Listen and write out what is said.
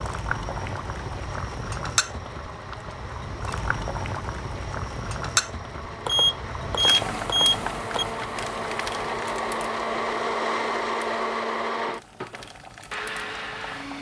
(no speech)